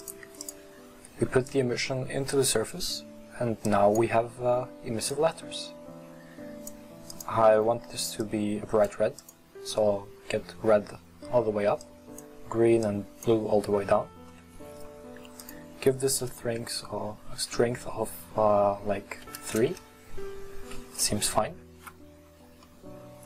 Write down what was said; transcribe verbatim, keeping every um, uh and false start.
We put the emission into the surface, and now we have uh, emissive letters. I want this to be a bright red, so I'll get red all the way up, green and blue all the way down. Give this a strength of, a strength of uh, like three. Seems fine.